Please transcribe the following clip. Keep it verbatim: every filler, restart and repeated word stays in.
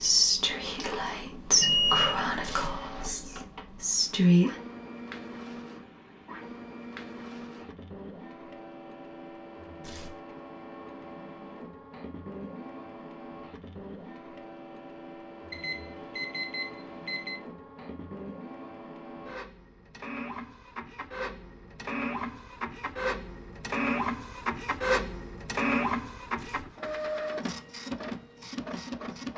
Streetlight Chronicles. Street.